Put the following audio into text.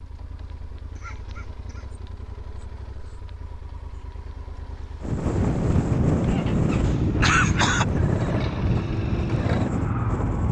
(no speech)